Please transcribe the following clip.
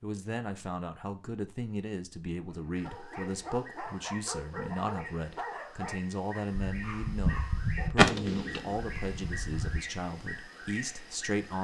It was then I found out how good a thing it is to be able to read, for this book, which you, sir, may not have read, contains all that a man need know, proving him of all the prejudices of his childhood. East, straight on.